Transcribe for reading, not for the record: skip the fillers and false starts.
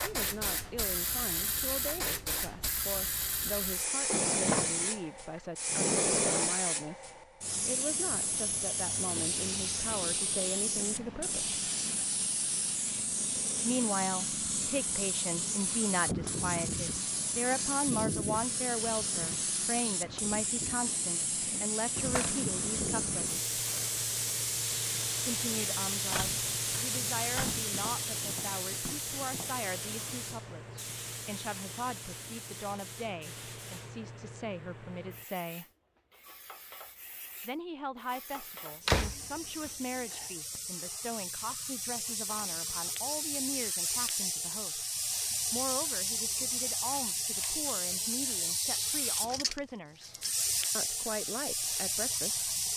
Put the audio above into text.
He was not ill-inclined to obey this request, for, though his heart was greatly relieved by such unexpected mildness, it was not just at that moment in his power to say anything to the purpose. Meanwhile, take patience and be not disquieted. Thereupon Marzawan farewelled her, praying that she might be constant, and left her repeating these couplets. Continued Amjad, we desire of thee not but that thou repeat to our sire these two couplets. And Shahrazad perceived the dawn of day, and ceased to say her permitted say. Then he held high festivals and sumptuous marriage feasts, and bestowing costly dresses of honor upon all the emirs and captains of the host. Moreover, he distributed alms to the poor and needy, and set free all the prisoners. Not quite light at breakfast.